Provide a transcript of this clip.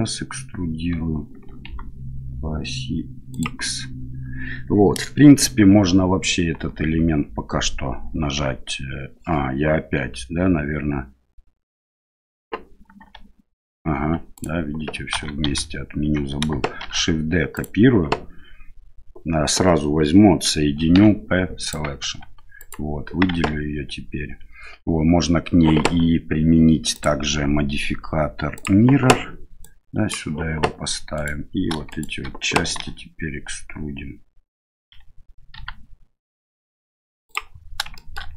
Экструдируем по оси X. Вот, в принципе, можно вообще этот элемент пока что нажать. Я опять, да, наверное. Ага, да, видите, все вместе от меню забыл. Shift-D копирую. Сразу возьму, отсоединю P-Selection. Вот, выделю ее теперь. Вот, можно к ней и применить также модификатор Mirror. Да, сюда его поставим. И вот эти вот части теперь экструдим.